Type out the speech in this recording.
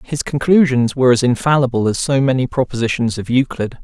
His conclusions were as infallible as so many propositions of Euclid.